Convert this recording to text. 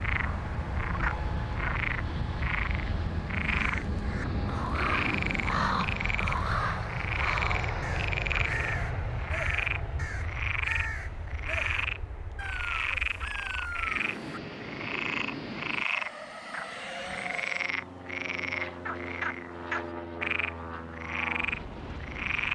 (no speech)